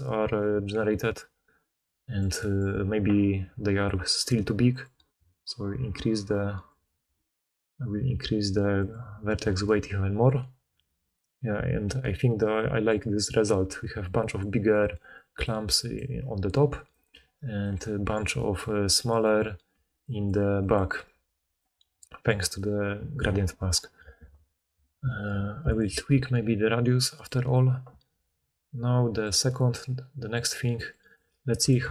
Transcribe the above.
are generated, and maybe they are still too big, so we will increase the vertex weight even more. Yeah, and I think that I like this result. We have a bunch of bigger clumps on the top and a bunch of smaller in the back, thanks to the gradient mask. I will tweak maybe the radius after all. Now the next thing, let's see